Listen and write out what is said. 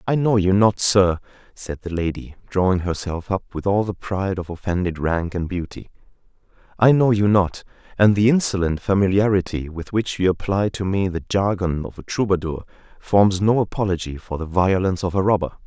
"I know you're not, sir," said the lady, drawing herself up with all the pride of offended rank and beauty. "I know you not, and the insolent familiarity with which you apply to me the jargon of a troubadour forms no apology for the violence of a robber.